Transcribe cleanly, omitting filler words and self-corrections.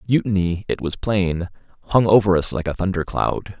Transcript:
Mutiny, it was plain, hung over us like a thundercloud.